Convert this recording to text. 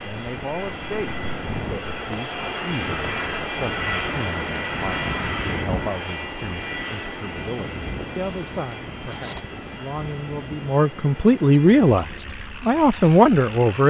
and they've all escaped. So the police are eager to find him and his partner to help out his experience of incapability. The other side, perhaps, longing will be more completely realized. I often wonder over